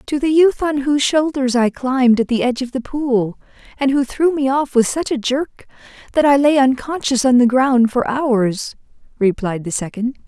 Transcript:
To the youth on whose shoulders I climbed at the edge of the pool, and who threw me off with such a jerk that I lay unconscious on the ground for hours," replied the second.